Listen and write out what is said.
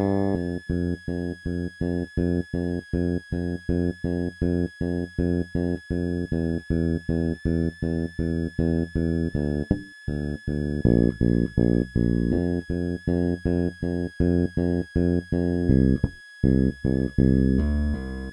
(no speech)